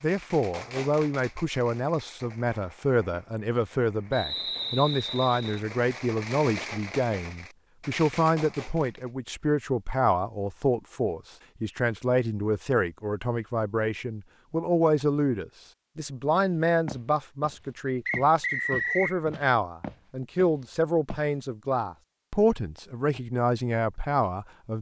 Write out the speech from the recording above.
Therefore, although we may push our analysis of matter further and ever further back, and on this line there is a great deal of knowledge to be gained, we shall find that the point at which spiritual power or thought force is translated into etheric or atomic vibration will always elude us. This blind man's buff musketry lasted for a quarter of an hour and killed several panes of glass. The importance of recognizing our power of